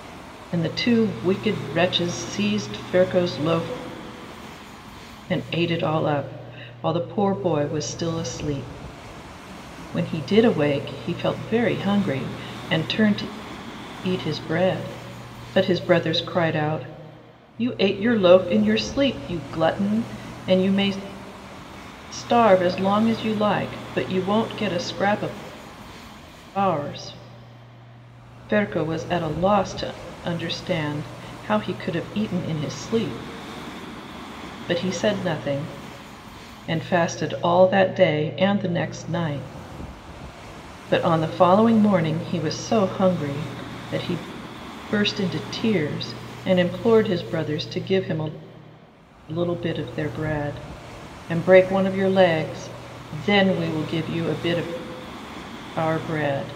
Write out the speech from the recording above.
And the two wicked wretches seized Ferko's loaf and ate it all up, while the poor boy was still asleep. When he did awake, he felt very hungry and turned to eat his bread. But his brothers cried out, "You ate your loaf in your sleep, you glutton, and you may starve as long as you like, but you won't get a scrap of ours." Ferko was at a loss to understand how he could have eaten in his sleep. But he said nothing, and fasted all that day and the next night. But on the following morning he was so hungry that he burst into tears and implored his brothers to give him a little bit of their bread. "And break one of your legs, then we will give you a bit of our bread."